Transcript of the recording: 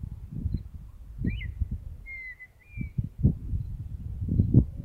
(no speech)